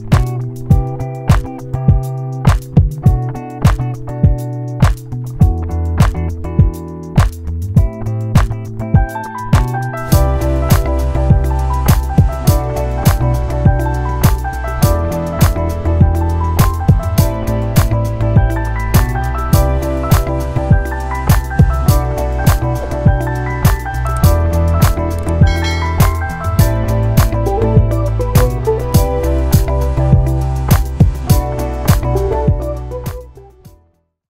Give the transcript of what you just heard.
(no speech)